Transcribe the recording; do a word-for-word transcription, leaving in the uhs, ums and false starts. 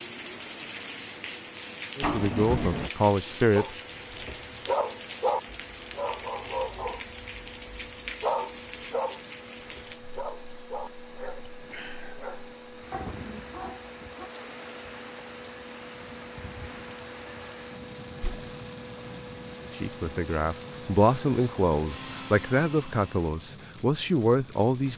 To the growth of college spirit. Cheek lithograph, blossom enclosed, like that of Catullus. Was she worth all these